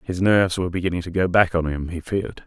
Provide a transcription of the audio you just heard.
His nerves were beginning to go back on him, he feared.